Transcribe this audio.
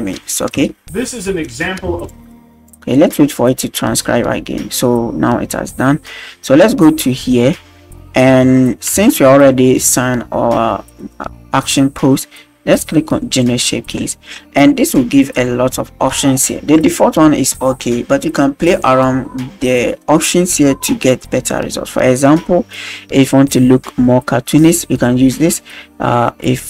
minutes. Okay, this is an example of. Okay, let's wait for it to transcribe again. So now it has done. So let's go to here, and since we already signed our action post, let's click on generate shape keys, and this will give a lot of options here. The default one is okay, but you can play around the options here to get better results. For example, if you want to look more cartoonish, you can use this. If